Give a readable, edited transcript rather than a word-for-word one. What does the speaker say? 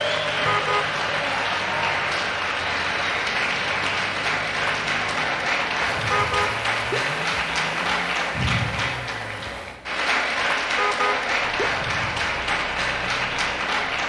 (no speech)